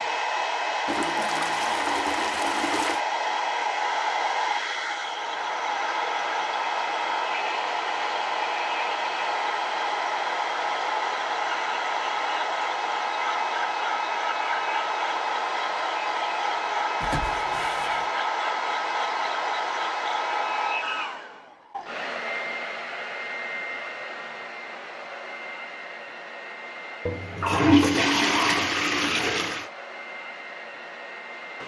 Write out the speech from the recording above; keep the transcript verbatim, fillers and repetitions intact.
(no speech)